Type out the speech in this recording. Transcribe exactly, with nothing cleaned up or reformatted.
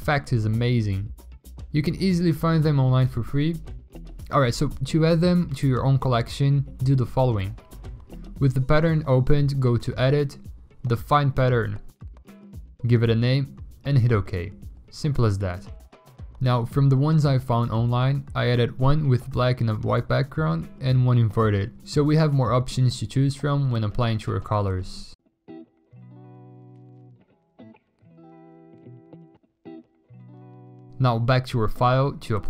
fact is amazing. You can easily find them online for free. Alright, so to add them to your own collection, do the following. With the pattern opened, go to Edit, Define Pattern, give it a name, and hit OK. Simple as that. Now, from the ones I found online, I added one with black and a white background and one inverted, so we have more options to choose from when applying to our colors. Now back to our file to apply